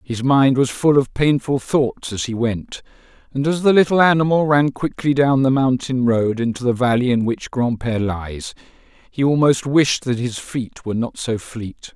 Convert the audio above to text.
His mind was full of painful thoughts as he went, and as the little animal ran quickly down the mountain road into the valley in which Granpere lies, he almost wished that his feet were not so fleet.